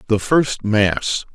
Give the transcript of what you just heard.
The first Mass.